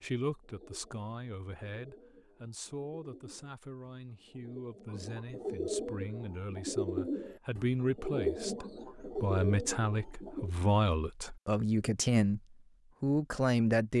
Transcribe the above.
She looked at the sky overhead and saw that the sapphirine hue of the zenith in spring and early summer had been replaced by a metallic violet. Of Yucatan, who claimed that